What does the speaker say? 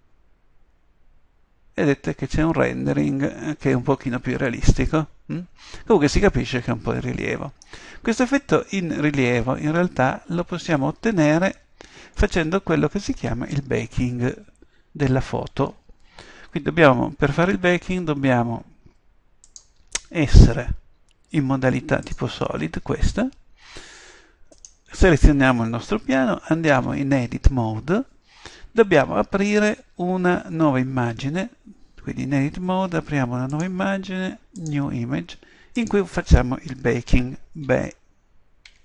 Vedete che c'è un rendering che è un pochino più realistico. Comunque si capisce che è un po' in rilievo. Questo effetto in rilievo in realtà lo possiamo ottenere facendo quello che si chiama il baking della foto. Quindi per fare il baking dobbiamo essere in modalità tipo solid, questa. Selezioniamo il nostro piano, andiamo in edit mode, dobbiamo aprire una nuova immagine, quindi in edit mode apriamo una nuova immagine, new image, in cui facciamo il baking.